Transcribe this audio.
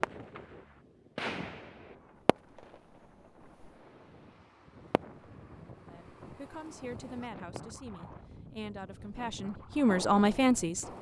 Who comes here to the madhouse to see me, and out of compassion, humors all my fancies.